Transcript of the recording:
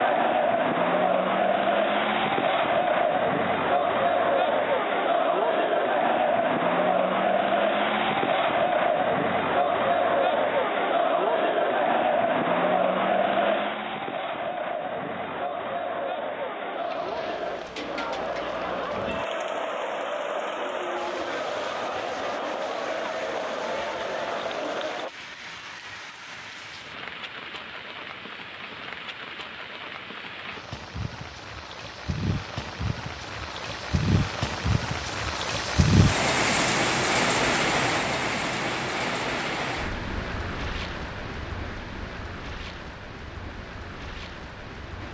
(no speech)